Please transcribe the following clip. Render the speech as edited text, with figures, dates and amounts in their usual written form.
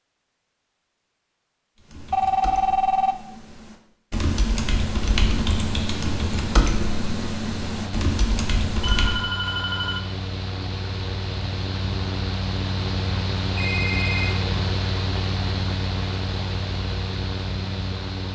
(no speech)